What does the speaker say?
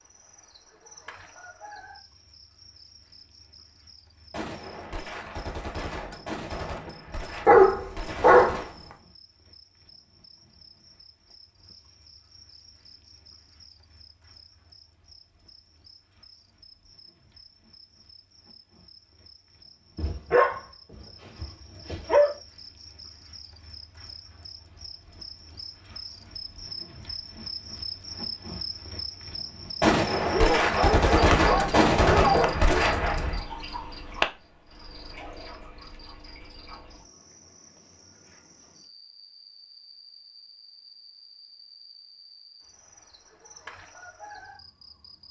(no speech)